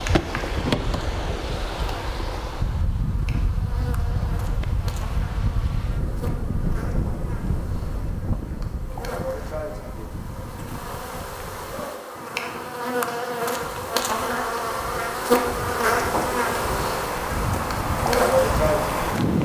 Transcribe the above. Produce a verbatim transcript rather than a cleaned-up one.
(no speech)